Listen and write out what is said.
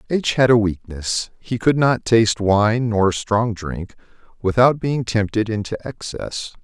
H had a weakness. He could not taste wine nor strong drink without being tempted into excess.